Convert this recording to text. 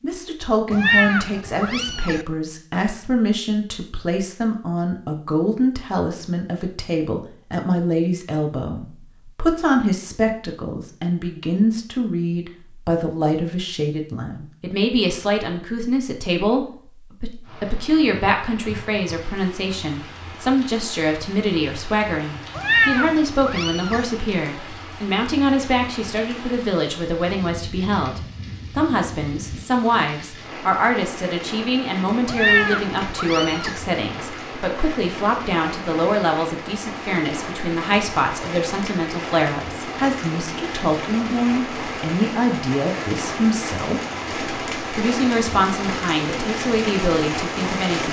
Mr. Tulkinghorn takes out his papers, asks permission to place them on a golden talisman of a table at my lady's elbow, puts on his spectacles, and begins to read by the light of a shaded lamp. It may be a slight uncouthness at table, a peculiar back country phrase or pronunciation, some gesture of timidity or swaggering. He had hardly spoken when the horse appeared, and mounting on his back she started for the village where the wedding was to be held. Some husbands, some wives, are artists at achieving and momentarily living up to romantic settings, but quickly flop down to the lower levels of decent fairness between the high spots of their sentimental flare-ups. Has Mr. Tulkinghorn any idea of this himself? Producing a response in kind that takes away the ability to think of anything